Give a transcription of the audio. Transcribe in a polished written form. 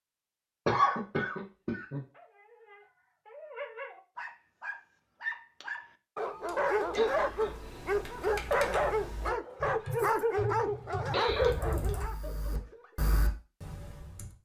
(no speech)